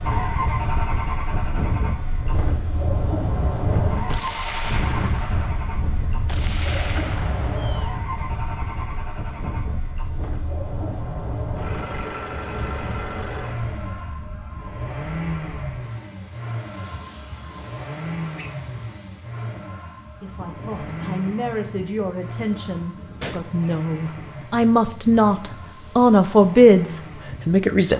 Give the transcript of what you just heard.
If I thought I merited your attention, but no, I must not. Honor forbids. And make it reset.